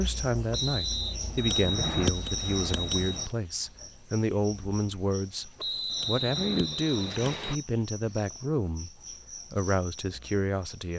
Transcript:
first time that night he began to feel that he was in a weird place, and the old woman's words, "Whatever you do, don't peep into the back room," aroused his curiosity